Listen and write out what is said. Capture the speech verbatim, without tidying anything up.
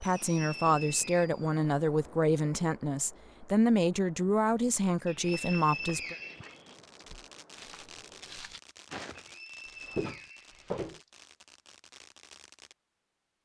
Patsy and her father stared at one another with grave intentness. Then the Major drew out his handkerchief and mopped his brow.